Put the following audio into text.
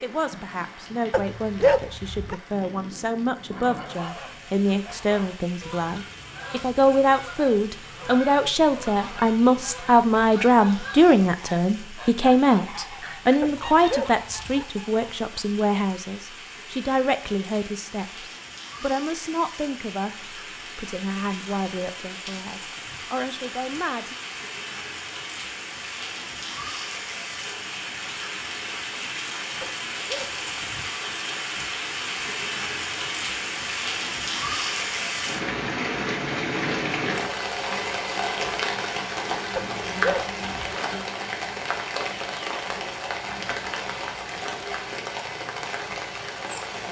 It was perhaps no great wonder that she should prefer one so much above John in the external things of life. If I go without food and without shelter, I must have my dram. During that term, he came out, and in the quiet of that street of workshops and warehouses, she directly heard his steps. But I must not think of her, putting her hand wildly up to her forehead, or I shall go mad.